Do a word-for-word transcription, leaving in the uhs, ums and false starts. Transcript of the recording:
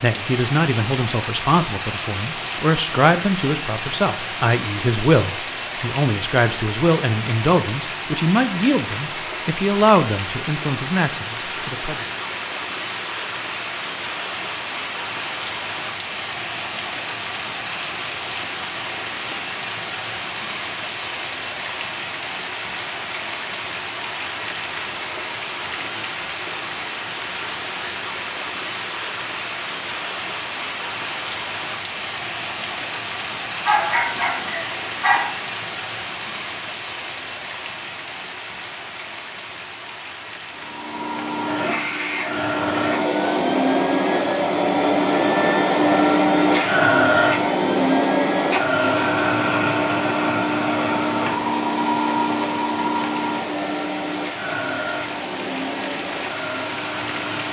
Next, he does not even hold himself responsible for the forms, or ascribe them to his proper self, that is his will. He only ascribes to his will any indulgence which he might yield them if he allowed them to influence his maxims to the prejudice.